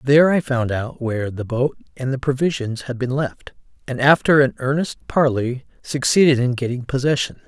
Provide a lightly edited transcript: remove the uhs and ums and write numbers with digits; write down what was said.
There I found out where the boat and the provisions had been left, and after an earnest parley, succeeded in getting possession.